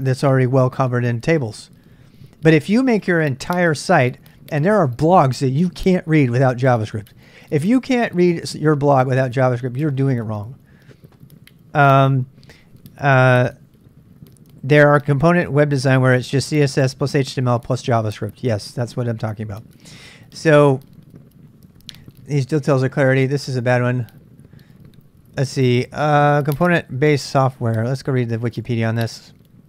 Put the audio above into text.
that's already well covered in tables. But if you make your entire site, and there are blogs that you can't read without JavaScript. If you can't read your blog without JavaScript, you're doing it wrong. There are component web design where it's just CSS plus HTML plus JavaScript. Yes, that's what I'm talking about. So these details of clarity. This is a bad one. Let's see. Component-based software. Let's go read the Wikipedia on this.